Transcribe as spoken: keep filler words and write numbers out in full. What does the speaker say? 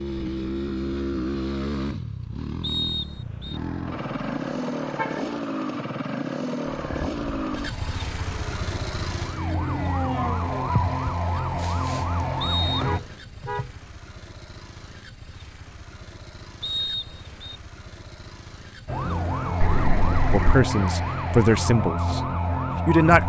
Persons for their symbols. You did not